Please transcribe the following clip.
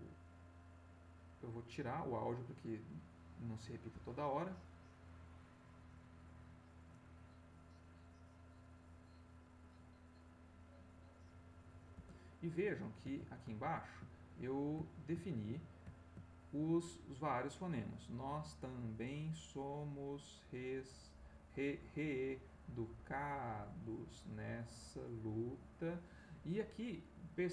eu vou tirar o áudio para que não se repita toda hora. E vejam que aqui embaixo eu defini os vários fonemas. Nós também somos reeducados nessa luta. E aqui